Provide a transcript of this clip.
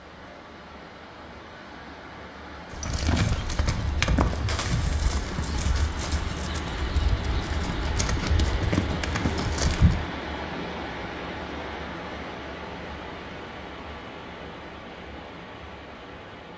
(no speech)